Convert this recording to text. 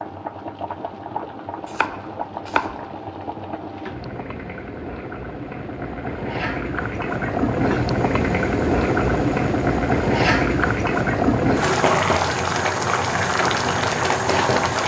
(no speech)